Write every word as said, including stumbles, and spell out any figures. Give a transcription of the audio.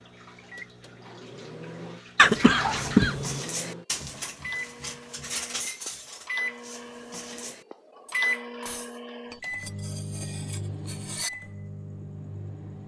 (no speech)